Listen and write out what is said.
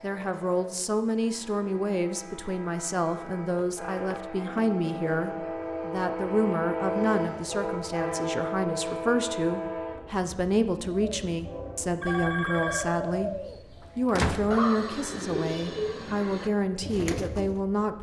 There have rolled so many stormy waves between myself and those I left behind me here, that the rumor of none of the circumstances your highness refers to has been able to reach me," said the young girl sadly. "You are throwing your kisses away. I will guarantee that they will not